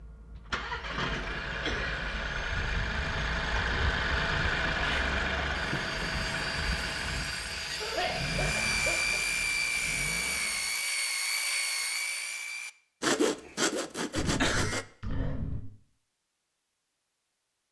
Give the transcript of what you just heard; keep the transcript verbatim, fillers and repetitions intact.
(no speech)